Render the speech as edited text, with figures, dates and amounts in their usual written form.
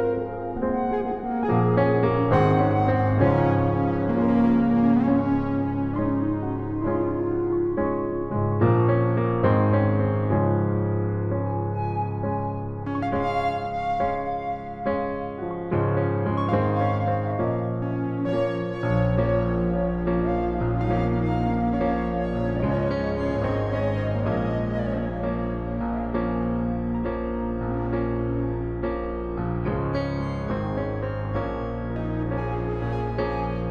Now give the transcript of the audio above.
(no speech)